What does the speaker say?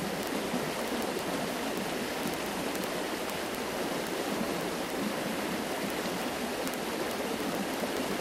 (no speech)